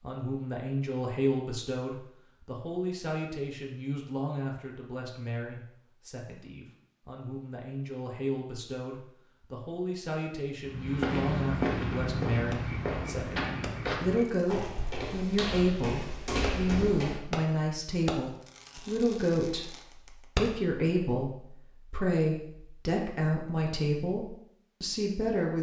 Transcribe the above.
on whom the angel hail bestowed the holy salutation used long after to blessed Mary, second Eve, on whom the angel hail bestowed the holy salutation used long after to blessed Mary, second Eve. Little goat, when you're able, remove my nice table. Little goat, if you're able, pray deck out my table. See better with